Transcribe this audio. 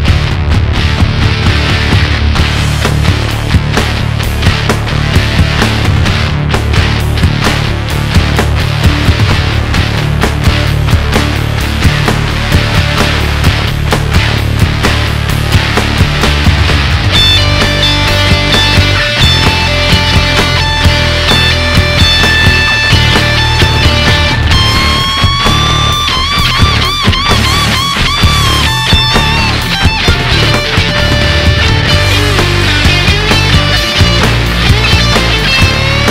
(no speech)